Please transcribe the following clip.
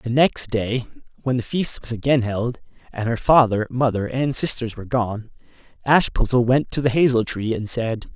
The next day, when the feast was again held, and her father, mother, and sisters were gone, Ashputtel went to the hazel tree and said,